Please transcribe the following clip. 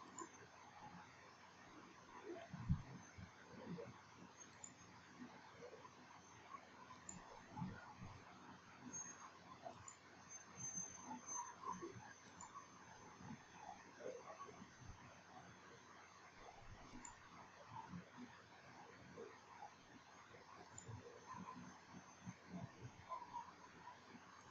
(no speech)